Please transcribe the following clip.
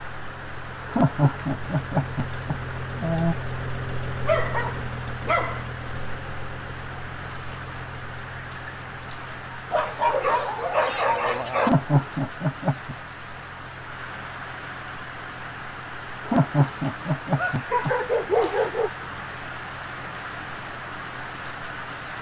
(no speech)